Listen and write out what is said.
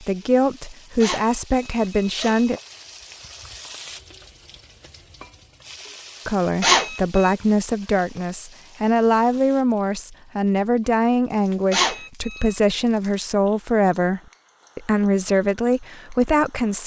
the guilt whose aspect had been shunned, color, the blackness of darkness, and a lively remorse, a never-dying anguish, took possession of her soul forever. Unreservedly, without concealment,